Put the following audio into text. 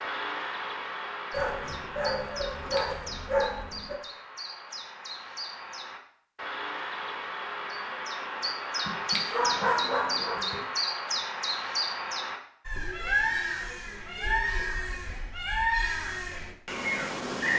(no speech)